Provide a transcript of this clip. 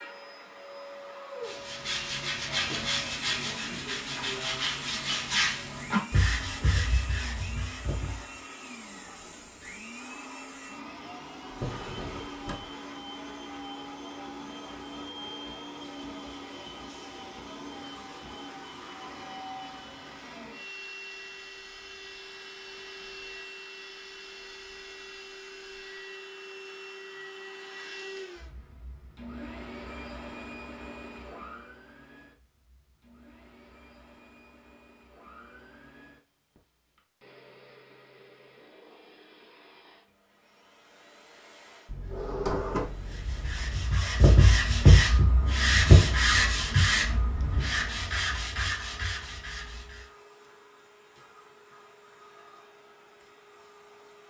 (no speech)